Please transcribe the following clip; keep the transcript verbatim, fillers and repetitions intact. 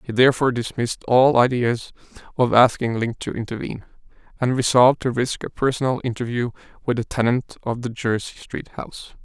He therefore dismissed all ideas of asking Link to intervene, and resolved to risk a personal interview with the tenant of the Jersey Street house.